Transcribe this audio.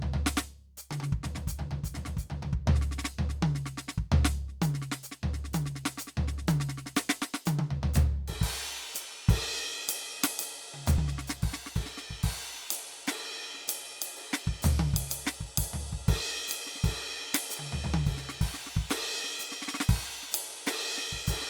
(no speech)